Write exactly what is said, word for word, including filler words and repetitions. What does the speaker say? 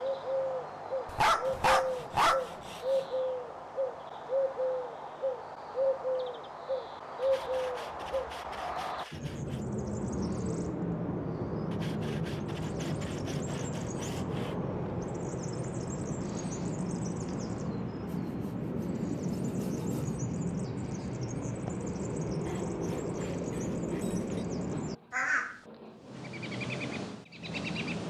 (no speech)